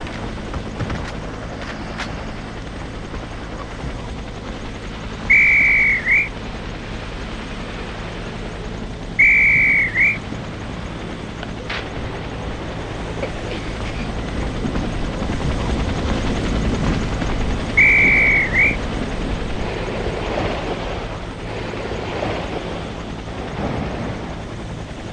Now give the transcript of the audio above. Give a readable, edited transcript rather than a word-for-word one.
(no speech)